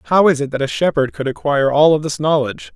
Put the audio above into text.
How is it that a shepherd could acquire all of this knowledge?